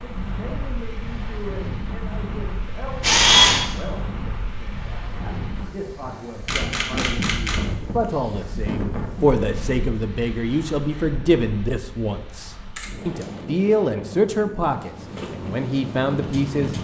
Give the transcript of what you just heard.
Many may be doing, and I wish Elvis well because of things like that. His hot work done hardly do. But all the same, for the sake of the beggar, you shall be forgiven this once. To feel and search her pockets, and when he found the pieces,